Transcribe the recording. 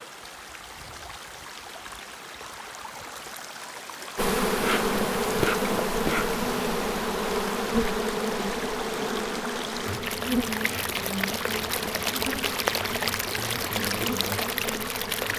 (no speech)